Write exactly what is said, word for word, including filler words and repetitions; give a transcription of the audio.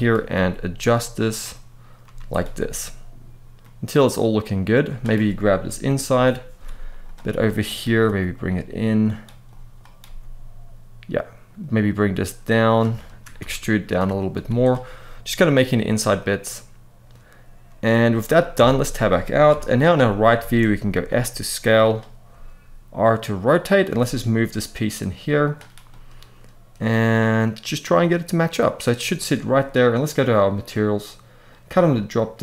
here and adjust this like this until it's all looking good. Maybe grab this inside bit over here, maybe bring it in. Yeah, maybe bring this down, extrude down a little bit more. Just kind of making the inside bits. And with that done, let's tab back out. And now in our right view, we can go S to scale, R to rotate, and let's just move this piece in here and just try and get it to match up. So it should sit right there. And let's go to our materials, cut on the drop